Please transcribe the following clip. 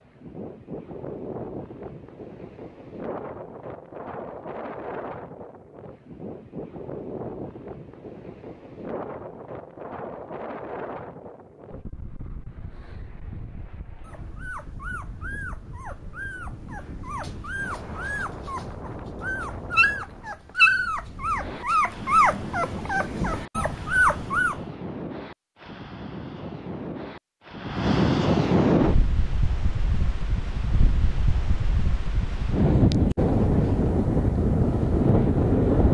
(no speech)